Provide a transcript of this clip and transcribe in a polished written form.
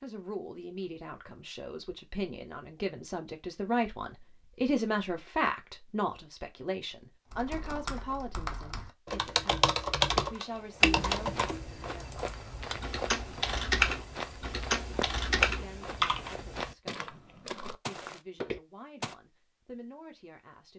As a rule, the immediate outcome shows which opinion on a given subject is the right one. It is a matter of fact, not of speculation. Under cosmopolitanism, if we shall receive no... If the division is a wide one, the minority are asked